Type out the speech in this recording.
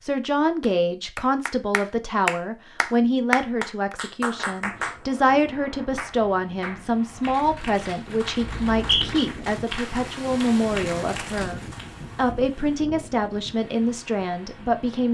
Sir John Gage, Constable of the Tower, when he led her to execution, desired her to bestow on him some small present which he might keep as a perpetual memorial of her. Up a printing establishment in the Strand, but became